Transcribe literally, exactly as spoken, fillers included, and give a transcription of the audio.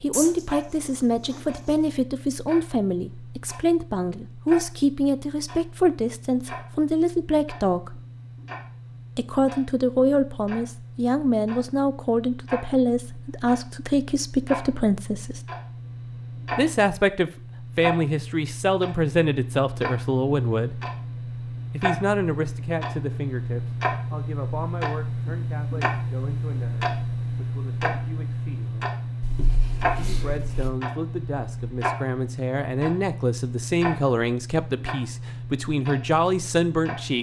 He only practices magic for the benefit of his own family, explained Bungle, who was keeping at a respectful distance from the little black dog. According to the royal promise, the young man was now called into the palace and asked to take his pick of the princesses. This aspect of family history seldom presented itself to Ursula Winwood. If he's not an aristocrat to the fingertips, I'll give up all my work, turn Catholic, and go into a nunnery, which will affect you exceedingly. These red stones lit the dusk of Miss Grammond's hair, and a necklace of the same colorings kept the peace between her jolly sunburnt cheeks